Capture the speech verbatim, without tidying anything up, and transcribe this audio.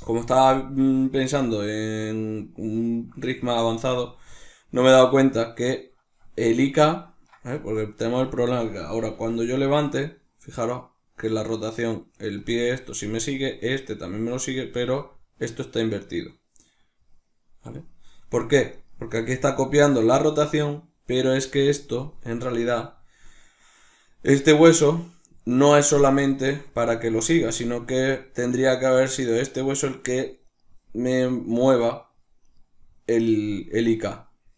como estaba pensando en un rig más avanzado, no me he dado cuenta que el I K, ¿eh? porque tenemos el problema que ahora cuando yo levante, fijaros que la rotación, el pie esto si me sigue, este también me lo sigue, pero esto está invertido. ¿Vale? ¿Por qué? Porque aquí está copiando la rotación, pero es que esto, en realidad, este hueso no es solamente para que lo siga, sino que tendría que haber sido este hueso el que me mueva el, el I K.